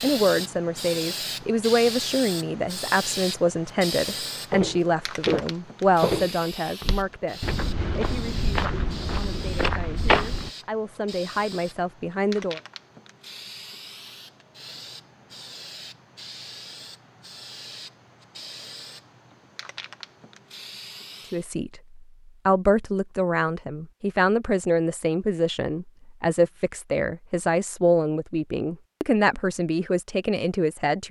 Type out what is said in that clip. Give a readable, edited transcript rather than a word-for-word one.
In a word, said Mercedes, it was a way of assuring me that his abstinence was intended, and she left the room. Well, said Dantès, mark this. If you refuse on the day that I am here, I will someday hide myself behind the door. To a seat. Albert looked around him. He found the prisoner in the same position, as if fixed there, his eyes swollen with weeping. Who can that person be who has taken it into his head to